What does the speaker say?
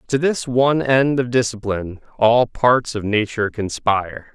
To this one end of discipline, all parts of nature conspire.